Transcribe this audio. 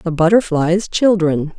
The butterfly's children.